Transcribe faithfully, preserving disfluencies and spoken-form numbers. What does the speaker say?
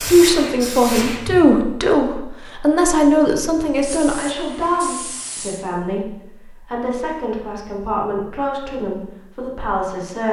Do something for him. Do, do. Unless I know that something is done, I shall die, said Family, at the second class compartment close to them, for the palace's service.